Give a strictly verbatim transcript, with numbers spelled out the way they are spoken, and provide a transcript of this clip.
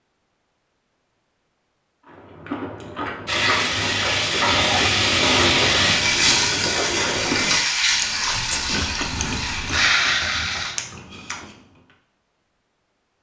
(no speech)